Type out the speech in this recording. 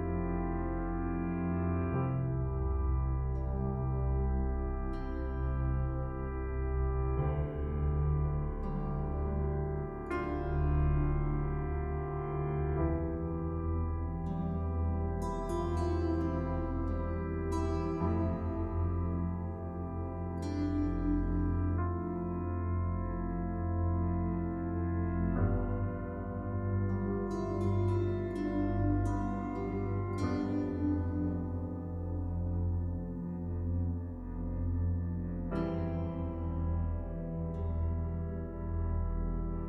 (no speech)